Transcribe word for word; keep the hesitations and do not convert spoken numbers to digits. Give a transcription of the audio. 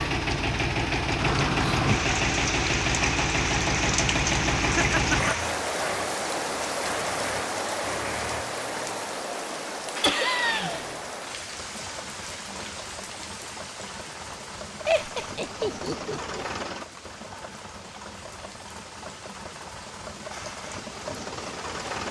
(no speech)